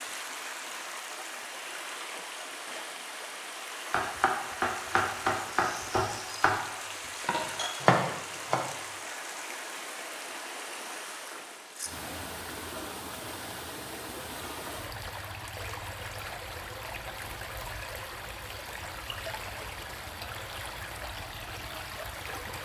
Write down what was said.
(no speech)